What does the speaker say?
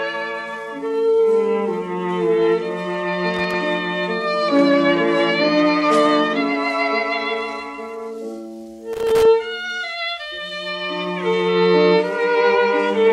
(no speech)